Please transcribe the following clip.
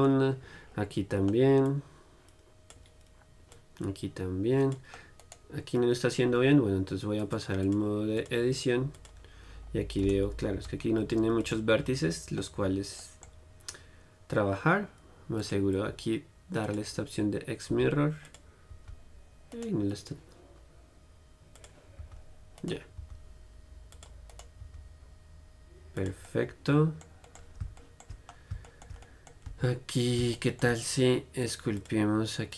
aquí también, aquí también. Aquí no lo está haciendo bien, bueno, entonces voy a pasar al modo de edición. Y aquí veo, claro, es que aquí no tiene muchos vértices, los cuales trabajar. Me aseguro aquí darle esta opción de X-Mirror. Y no lo está. Ya. Perfecto. Aquí, ¿qué tal si esculpimos aquí